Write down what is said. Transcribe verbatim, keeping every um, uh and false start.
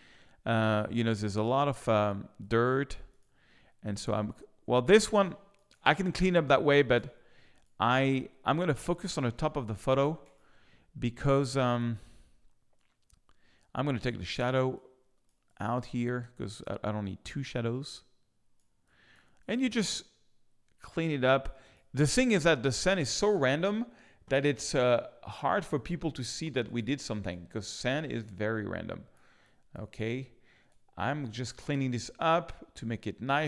Uh, you know, there's a lot of um, dirt. And so I'm, well, this one, I can clean up that way, but I, I'm going to focus on the top of the photo because um, I'm going to take the shadow out here because I, I don't need two shadows. And you just clean it up. The thing is that the sand is so random that it's uh, hard for people to see that we did something because sand is very random. Okay, I'm just cleaning this up to make it nice.